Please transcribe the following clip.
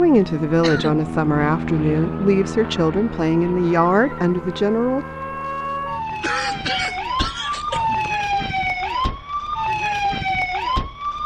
Going into the village on a summer afternoon leaves her children playing in the yard under the general